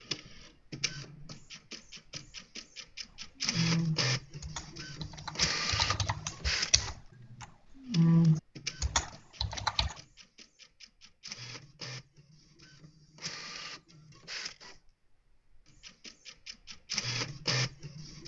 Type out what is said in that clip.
(no speech)